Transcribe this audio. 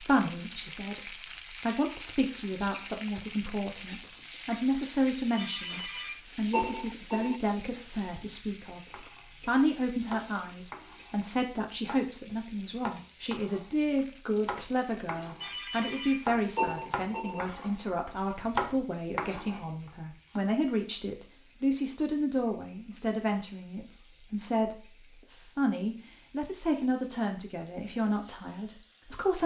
"Fine," she said. "I want to speak to you about something that is important and necessary to mention, and yet it is a very delicate affair to speak of." Fanny opened her eyes and said that she hoped that nothing was wrong. "She is a dear, good, clever girl, and it would be very sad if anything were to interrupt our comfortable way of getting on with her." When they had reached it, Lucy stood in the doorway instead of entering it and said, "Fanny, let us take another turn together if you are not tired." "Of course